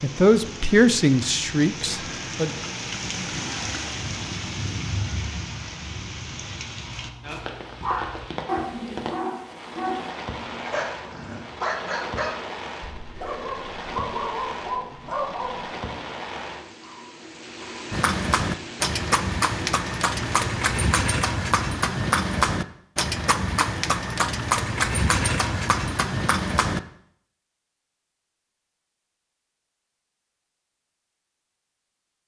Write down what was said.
If those piercing streaks, but